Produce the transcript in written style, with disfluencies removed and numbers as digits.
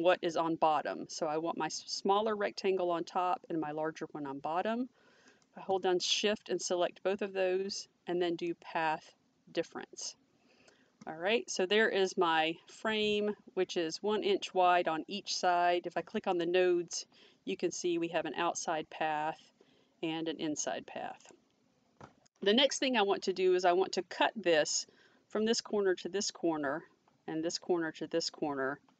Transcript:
what is on bottom. So I want my smaller rectangle on top and my larger one on bottom. I hold down Shift and select both of those and then do Path Difference. Alright, so there is my frame, which is 1 inch wide on each side. If I click on the nodes, you can see we have an outside path and an inside path. The next thing I want to do is I want to cut this from this corner to this corner and this corner to this corner